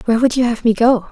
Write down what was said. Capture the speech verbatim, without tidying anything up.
Where would you have me go?